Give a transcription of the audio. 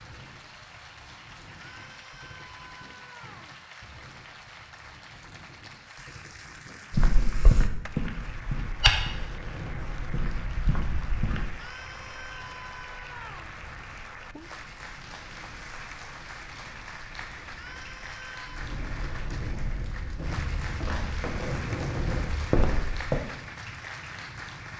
(no speech)